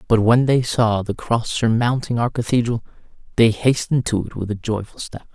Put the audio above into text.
But when they saw the cross surmounting our cathedral, they hastened to it with a joyful step.